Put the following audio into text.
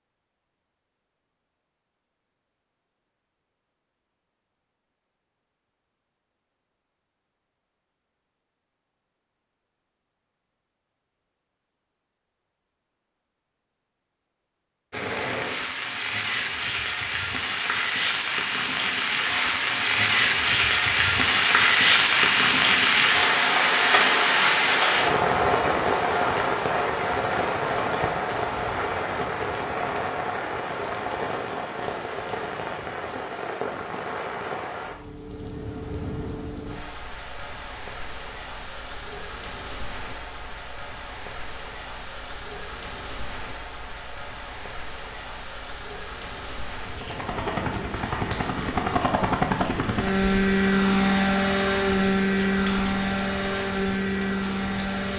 (no speech)